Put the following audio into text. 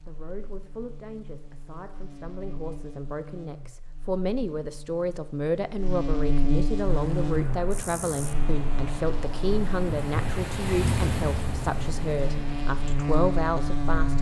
The road was full of dangers aside from stumbling horses and broken necks, for many were the stories of murder and robbery committed along the route they were travelling, and felt the keen hunger natural to youth and health such as hers. After 12 hours of fasting,